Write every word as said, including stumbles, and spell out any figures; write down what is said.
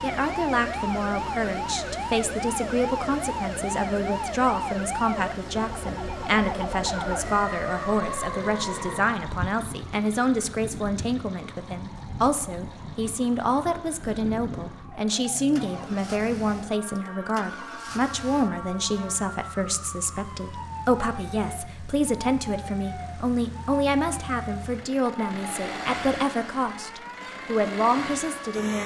Yet Arthur lacked the moral courage to face the disagreeable consequences of a withdrawal from his compact with Jackson, and a confession to his father, or Horace, of the wretch's design upon Elsie, and his own disgraceful entanglement with him. Also, he seemed all that was good and noble, and she soon gave him a very warm place in her regard, much warmer than she herself at first suspected. "Oh, Papa, yes, please attend to it for me, only, only I must have him for dear old Mammy's sake, at whatever cost," who had long persisted in their